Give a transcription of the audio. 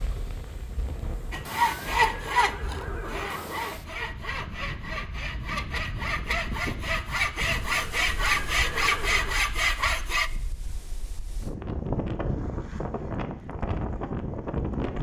(no speech)